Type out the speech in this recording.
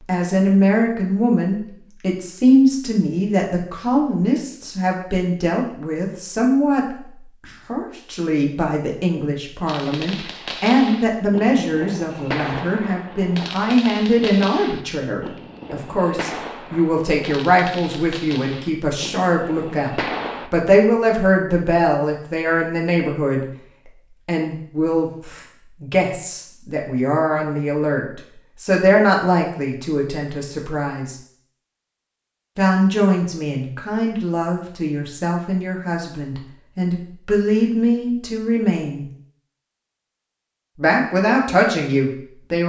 As an American woman, it seems to me that the colonists have been dealt with somewhat harshly by the English Parliament, and that the measures of the latter have been high-handed and arbitrary. Of course, you will take your rifles with you and keep a sharp lookout, but they will have heard the bell if they are in the neighborhood, and will guess that we are on the alert, so they're not likely to attempt a surprise. John joins me in kind love to yourself and your husband, and believe me to remain. Back without touching you. They